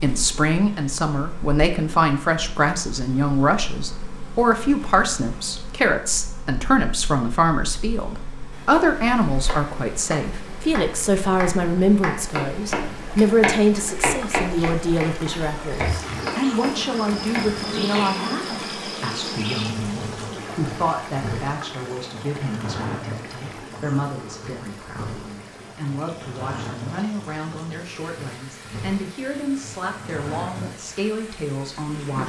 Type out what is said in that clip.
In spring and summer, when they can find fresh grasses and young rushes, or a few parsnips, carrots, and turnips from the farmer's field, other animals are quite safe. Felix, so far as my remembrance goes, never attained to success in the ordeal of bitter apples. "And what shall I do with the deal I have?" asked the young woman, who thought that the bachelor was to give him his wife to take. Their mother was very proud of them, and loved to watch them running around on their short legs and to hear them slap their long, scaly tails on the water.